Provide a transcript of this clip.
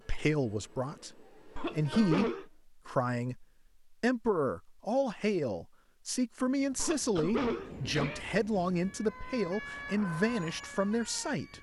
pail was brought, and he, crying, "Emperor, all hail! Seek for me in Sicily," jumped headlong into the pail and vanished from their sight.